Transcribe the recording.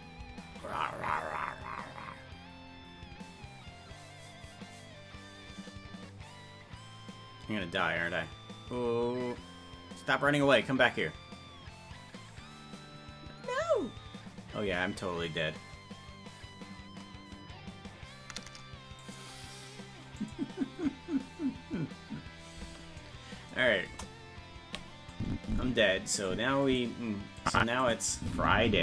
I'm gonna die, aren't I? Oh. Stop running away. Come back here. No! Oh yeah, I'm totally dead. Alright. I'm dead, so now now it's Friday.